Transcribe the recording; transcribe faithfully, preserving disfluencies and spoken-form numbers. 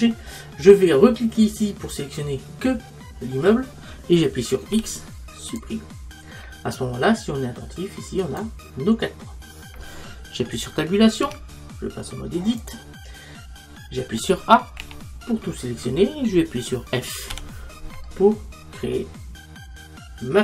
Je vais recliquer ici pour sélectionner que l'immeuble et j'appuie sur X, supprime. À ce moment-là, si on est attentif, ici on a nos quatre points. J'appuie sur tabulation, je passe en mode Edit, j'appuie sur A pour tout sélectionner, je vais appuyer sur F pour créer ma